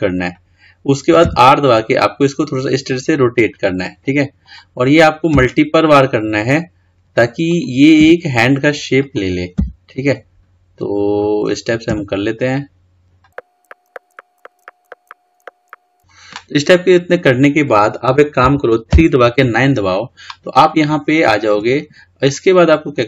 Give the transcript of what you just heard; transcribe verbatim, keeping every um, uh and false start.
करना है। उसके बाद आर दबा के आपको इसको थोड़ा सा इस तरह से रोटेट करना है, ठीक है। और ये आपको मल्टीपल बार करना है ताकि ये एक हैंड का शेप ले ले, ठीक है। तो इस टाइप से हम कर लेते हैं। इस टाइप के इतने करने के बाद आप एक काम करो, थ्री दबा के नाइन दबाओ तो आप यहाँ पे आ जाओगे। इसके बाद आपको क्या